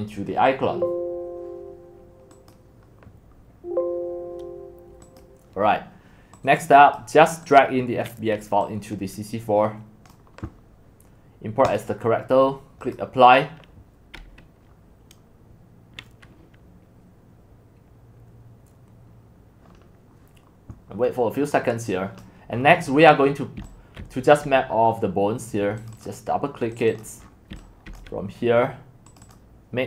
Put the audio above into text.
into the iCloud. Alright, next up, just drag in the FBX file into the CC4. Import as the character, click apply. And wait for a few seconds here. And next we are going to just map off the bones here. Just double click it from here.